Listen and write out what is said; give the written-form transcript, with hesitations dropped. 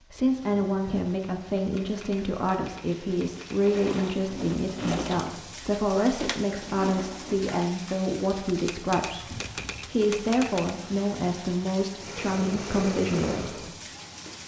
since anyone can make a thing interesting to others if he is really interested in it himself. The thoracic makes others see and feel what he describes. He is therefore known as the most charming conversationalist.